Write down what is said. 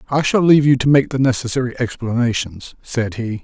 "I shall leave you to make the necessary explanations," said he.